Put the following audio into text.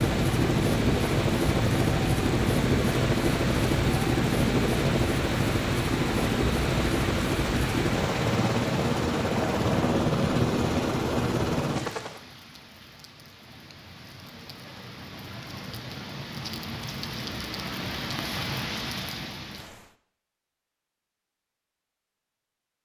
(no speech)